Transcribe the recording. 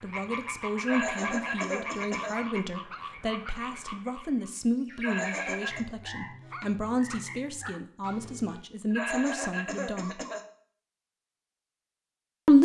The rugged exposure in camp and field during hard winter that had passed had roughened the smooth bloom of his boyish complexion and bronzed his fair skin almost as much as the midsummer sun had done.